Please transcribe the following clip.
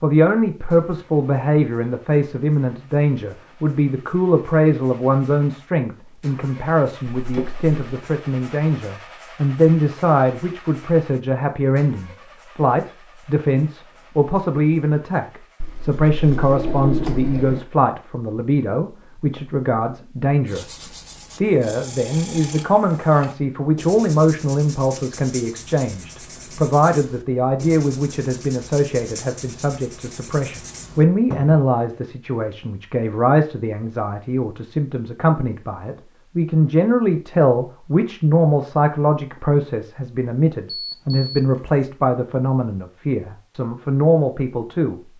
For the only purposeful behavior in the face of imminent danger would be the cool appraisal of one's own strength in comparison with the extent of the threatening danger, and then decide which would presage a happier ending: flight, defense, or possibly even attack. Suppression corresponds to the ego's flight from the libido, which it regards dangerous. Fear, then, is the common currency for which all emotional impulses can be exchanged, provided that the idea with which it has been associated has been subject to suppression. When we analyze the situation which gave rise to the anxiety or to symptoms accompanied by it, we can generally tell which normal psychologic process has been omitted and has been replaced by the phenomenon of fear. For normal people too.